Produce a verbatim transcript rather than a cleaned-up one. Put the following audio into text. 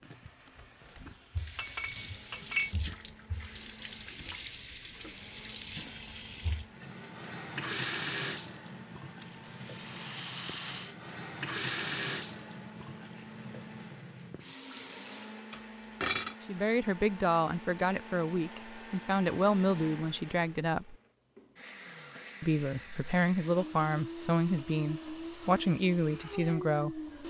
She buried her big doll and forgot it for a week, and found it well mildewed when she dragged it up. Beaver, preparing his little farm, sowing his beans, watching eagerly to see them grow,